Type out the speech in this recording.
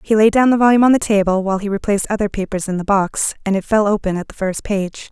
He laid down the volume on the table while he replaced other papers in the box, and it fell open at the first page.